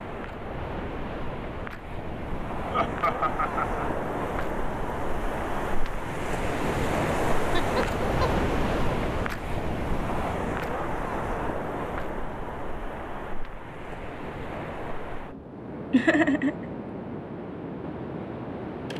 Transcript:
(no speech)